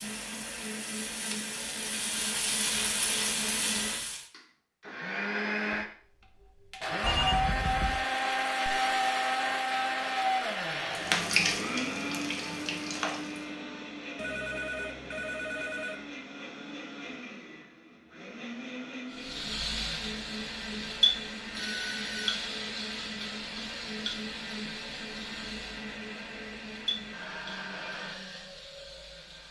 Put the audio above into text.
(no speech)